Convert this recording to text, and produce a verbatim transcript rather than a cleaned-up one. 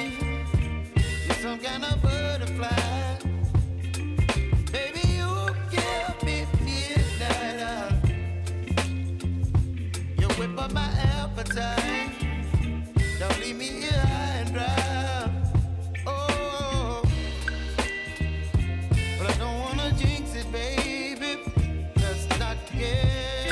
You're some kind of butterfly. Baby, you give me midnight. You whip up my appetite. Don't leave me here high and dry. Oh, but I don't wanna jinx it, baby. Let's not get